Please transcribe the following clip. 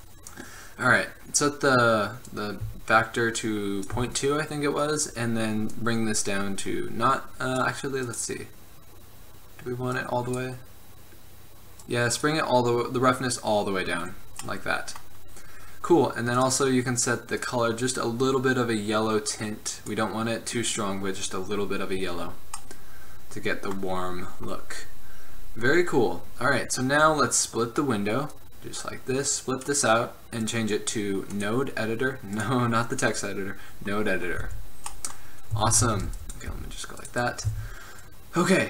Alright, set the factor to 0.2, I think it was, and then bring this down to not, actually, let's see. Do we want it all the way? Yes, bring it all the roughness all the way down, like that. Cool, and then also you can set the color just a little bit of a yellow tint. We don't want it too strong, but just a little bit of a yellow to get the warm look. Very cool. Alright, so now let's split the window, just like this, split this out, and change it to Node Editor. No, not the text editor, Node Editor. Awesome. Okay, let me just go like that. Okay,